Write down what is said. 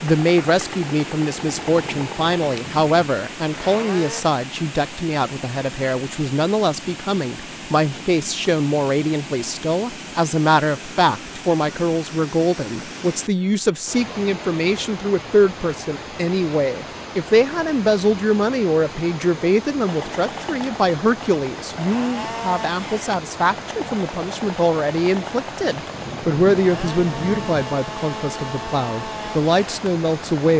The maid rescued me from this misfortune finally. However, on pulling me aside, she decked me out with a head of hair which was nonetheless becoming. My face shone more radiantly still. As a matter of fact, for my curls were golden. What's the use of seeking information through a third person anyway? If they had embezzled your money or paid your faith in them with treachery, by Hercules, you have ample satisfaction from the punishment already inflicted. But where the earth has been beautified by the conquest of the plow, the light snow melts away